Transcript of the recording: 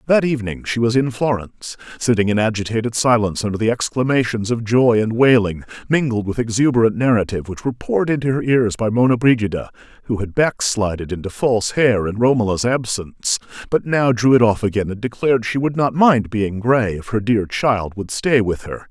That evening she was in Florence, sitting in agitated silence under the exclamations of joy and wailing, mingled with exuberant narrative which were poured into her ears by Monna Brigida, who had backslided into false hair in Romola's absence, but now drew it off again and declared she would not mind being grey if her dear child would stay with her.